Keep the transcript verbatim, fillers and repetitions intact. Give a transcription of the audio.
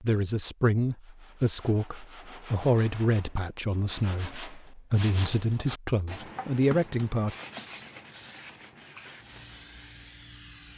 There is a spring, a squawk, a horrid red patch on the snow, and the incident is closed, and the erecting part